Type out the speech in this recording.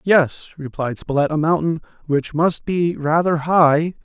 "Yes," replied Spilett, "a mountain which must be rather high."